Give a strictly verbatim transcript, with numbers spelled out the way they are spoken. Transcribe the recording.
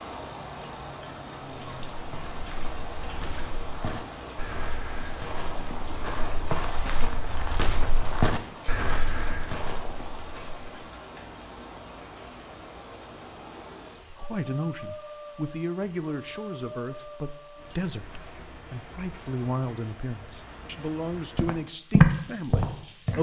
Quite an ocean, with the irregular shores of Earth, but desert and frightfully wild in appearance. It belongs to an extinct family